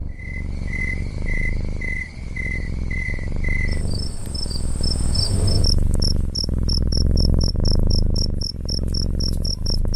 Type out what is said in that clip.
(no speech)